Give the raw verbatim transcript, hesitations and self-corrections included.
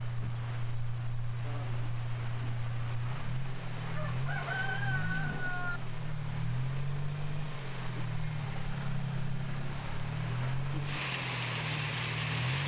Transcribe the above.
(no speech)